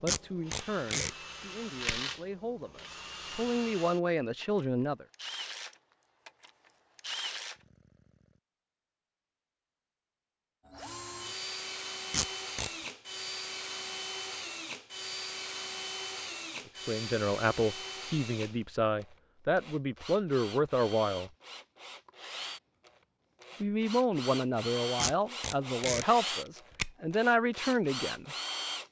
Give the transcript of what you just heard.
But to return, the Indians laid hold of us, pulling me one way and the children another. Exclaimed General Apple, heaving a deep sigh. That would be plunder worth our while. We bemoaned one another a while, as the Lord helped us, and then I returned again.